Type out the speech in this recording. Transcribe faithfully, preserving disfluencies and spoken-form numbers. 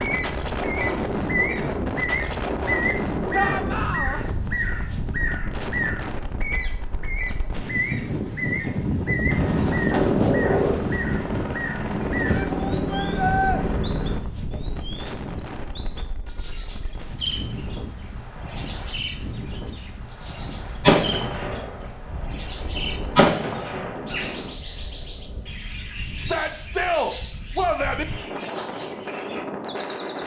Stand still! Well, then...